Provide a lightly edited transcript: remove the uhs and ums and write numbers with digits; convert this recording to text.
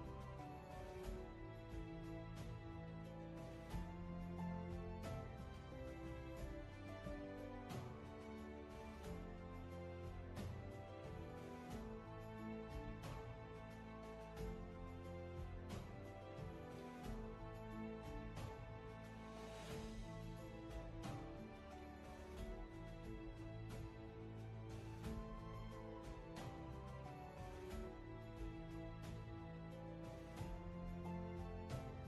(no speech)